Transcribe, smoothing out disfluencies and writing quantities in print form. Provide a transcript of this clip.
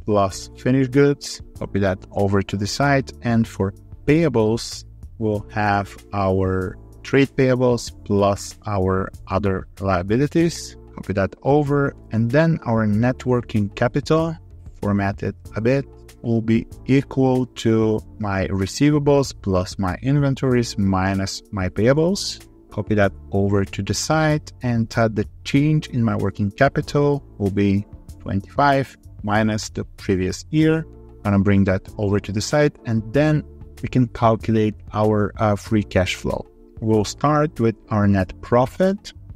plus finished goods. Copy that over to the side. And for payables, we'll have our trade payables plus our other liabilities. Copy that over. And then our net working capital, format it a bit, will be equal to my receivables plus my inventories minus my payables. Copy that over to the side, and the change in my working capital will be 25 minus the previous year. I'm gonna bring that over to the side, and then we can calculate our free cash flow. We'll start with our net profit.